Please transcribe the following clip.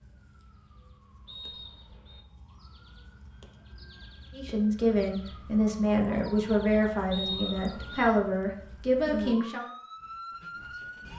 Indications given in this manner, which were verified in the event, however, give a king